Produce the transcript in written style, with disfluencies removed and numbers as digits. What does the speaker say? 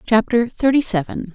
Chapter 37.